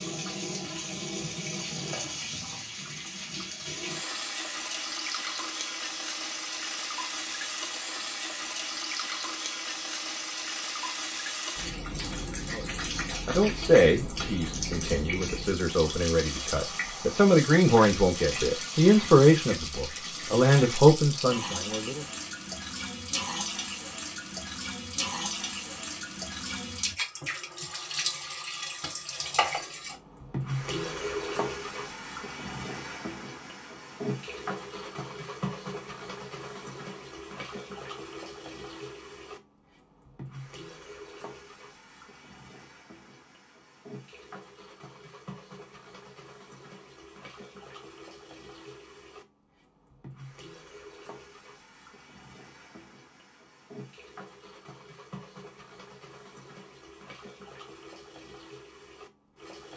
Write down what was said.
Don't say, Pease continued with the scissors open and ready to cut, that some of the greenhorns won't get bit. The inspiration of the book, a land of hope and sunshine where little...